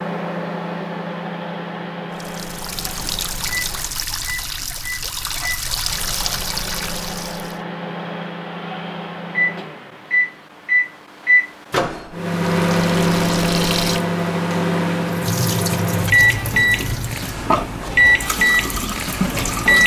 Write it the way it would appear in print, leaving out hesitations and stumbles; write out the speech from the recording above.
(no speech)